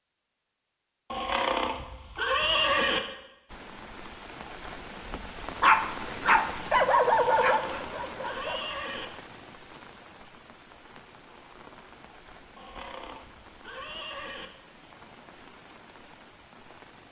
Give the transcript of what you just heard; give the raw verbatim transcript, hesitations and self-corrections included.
(no speech)